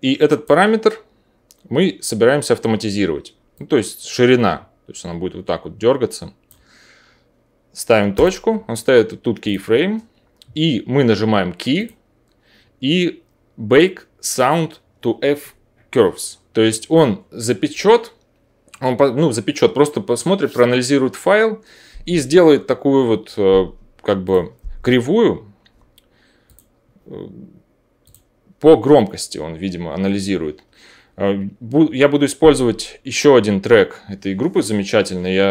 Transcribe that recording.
И этот параметр мы собираемся автоматизировать. Ну, то есть ширина. То есть она будет вот так вот дергаться. Ставим точку. Он ставит тут keyframe. И мы нажимаем key. И bake sound to f-curves. То есть он запечет. Он запечет, просто посмотрит, проанализирует файл. И сделает такую вот как бы кривую. По громкости он, видимо, анализирует. Я буду использовать еще один трек этой группы замечательной.